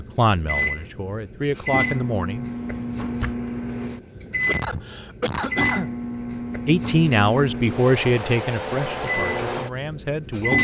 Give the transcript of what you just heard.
Clonmel went ashore at 3 o'clock in the morning, 18 hours before she had taken a fresh departure from Ram's Head to Wilmington.